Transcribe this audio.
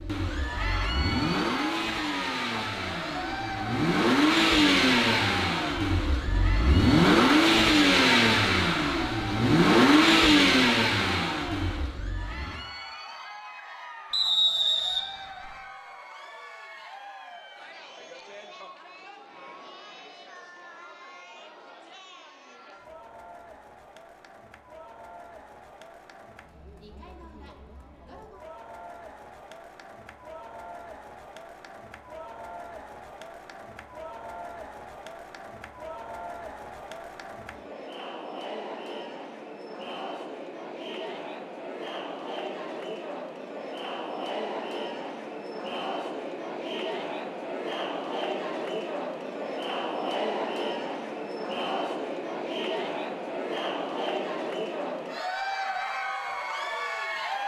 (no speech)